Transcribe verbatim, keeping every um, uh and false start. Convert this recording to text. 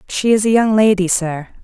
She is a young lady, sir.